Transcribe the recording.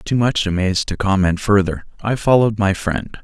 Too much amazed to comment further, I followed my friend.